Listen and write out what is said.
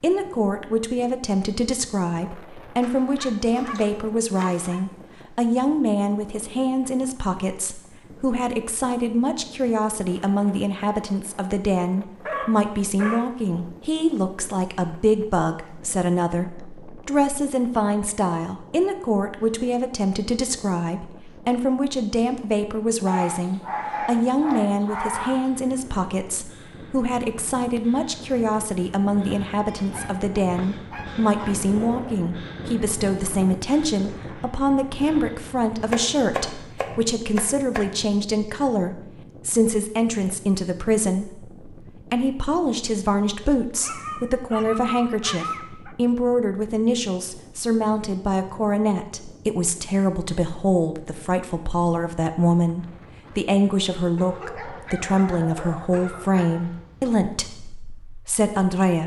In the court which we have attempted to describe, and from which a damp vapor was rising, a young man with his hands in his pockets, who had excited much curiosity among the inhabitants of the den, might be seen walking. "He looks like a big bug," said another. "Dresses in fine style." In the court which we have attempted to describe, and from which a damp vapor was rising, a young man with his hands in his pockets, who had excited much curiosity among the inhabitants of the den, might be seen walking. He bestowed the same attention upon the cambric front of a shirt, which had considerably changed in color since his entrance into the prison, and he polished his varnished boots with the corner of a handkerchief embroidered with initials surmounted by a coronet. It was terrible to behold the frightful pallor of that woman, the anguish of her look, the trembling of her whole frame. "Silent," said Andrea.